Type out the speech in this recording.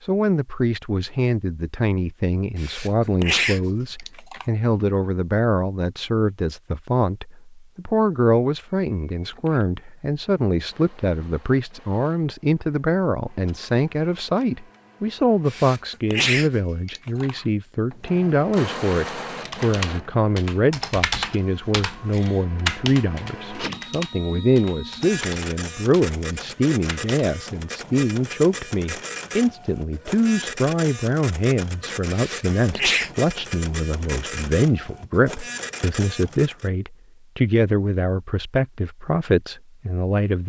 So when the priest was handed the tiny thing in swaddling clothes and held it over the barrel that served as the font, the poor girl was frightened and squirmed, and suddenly slipped out of the priest's arms into the barrel and sank out of sight. We sold the fox skin in the village and received $13 for it, whereas a common red fox skin is worth no more than $3. Something within was sizzling and brewing, and steaming gas and steam choked me. Instantly, 2 spry brown hands from out the nest clutched me with a most vengeful grip. Business at this rate, together with our prospective profits, in the light of